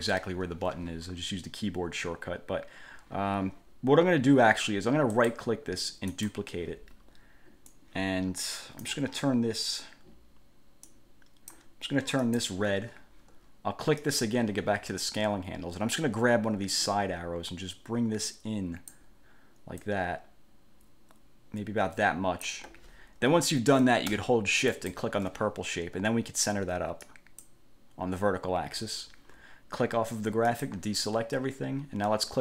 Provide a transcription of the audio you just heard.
exactly where the button is. I just use the keyboard shortcut. But what I'm going to do actually is I'm going to right click this and duplicate it. And I'm just going to turn this, red. I'll click this again to get back to the scaling handles. And I'm just going to grab one of these side arrows and just bring this in like that. Maybe about that much. Then once you've done that, you could hold shift and click on the purple shape, and then we could center that up on the vertical axis. Click off of the graphic to deselect everything, and now let's click